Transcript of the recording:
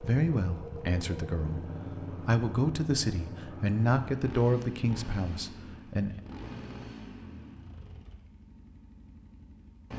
"Very well," answered the girl. "I will go to the city and knock at the door of the king's palace, and